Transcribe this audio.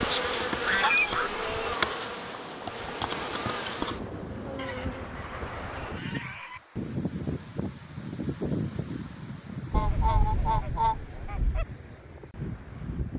(no speech)